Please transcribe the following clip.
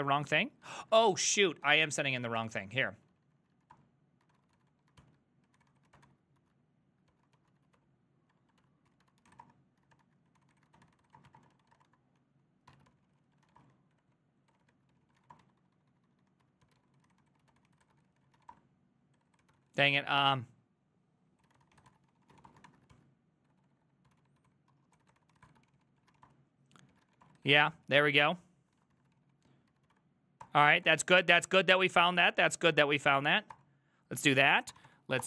the wrong thing? Oh, shoot. I am sending in the wrong thing. Here. Dang it. Yeah, there we go. All right, that's good. That's good that we found that. That's good that we found that. Let's do that.